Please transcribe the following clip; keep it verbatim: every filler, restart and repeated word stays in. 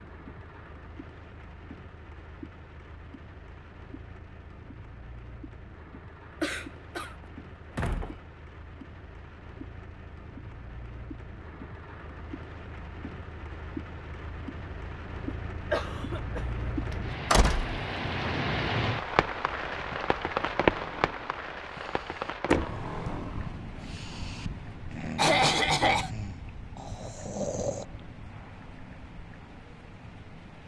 (no speech)